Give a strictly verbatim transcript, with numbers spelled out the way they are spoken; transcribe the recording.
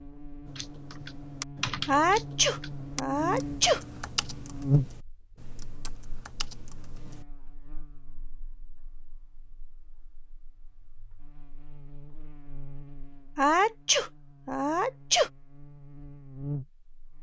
Achoo! Achoo! Achoo! Achoo!